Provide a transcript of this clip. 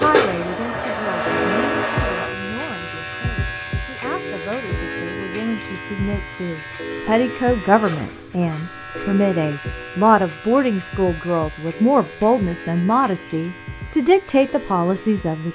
Hi, lady. Thanks for holding. Many cities ignore this state. We asked the voters if they were willing to submit to petticoat government and permit a lot of boarding school girls with more boldness than modesty to dictate the policies of the